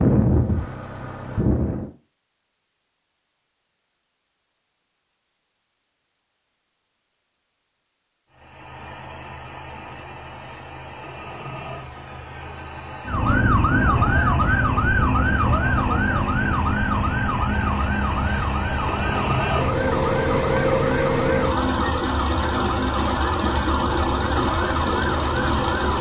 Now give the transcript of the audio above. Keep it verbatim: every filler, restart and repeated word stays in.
(no speech)